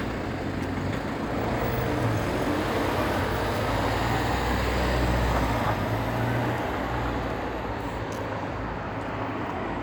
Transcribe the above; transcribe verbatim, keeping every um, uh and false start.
(no speech)